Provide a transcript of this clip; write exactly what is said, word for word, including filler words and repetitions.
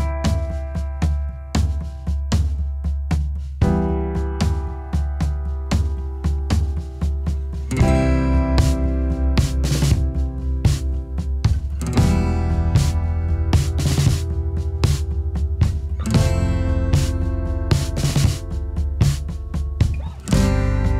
(no speech)